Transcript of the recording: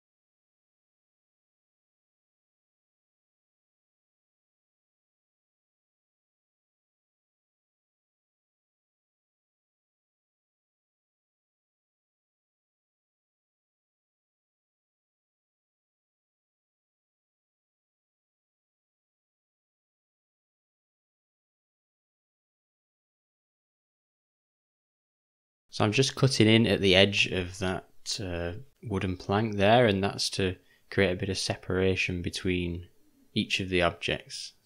So I'm just cutting in at the edge of that wooden plank there, and that's to create a bit of separation between each of the objects.